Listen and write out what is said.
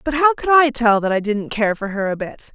But how could I tell that I didn't care for her a bit?